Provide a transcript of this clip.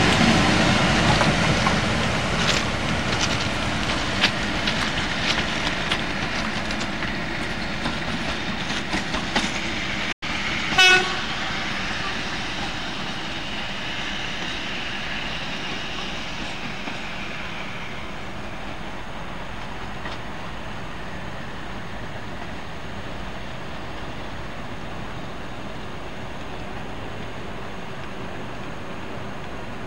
(no speech)